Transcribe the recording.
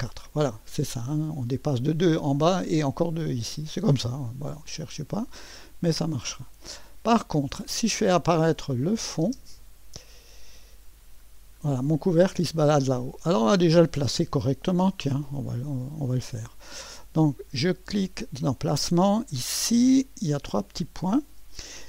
4. Voilà, c'est ça, hein, on dépasse de 2 en bas et encore 2 ici, c'est comme ça, hein, voilà, ne cherchez pas, mais ça marchera. Par contre, si je fais apparaître le fond, voilà, mon couvercle il se balade là-haut. Alors on va déjà le placer correctement, tiens, on va le faire. Donc je clique dans placement, ici, il y a 3 petits points,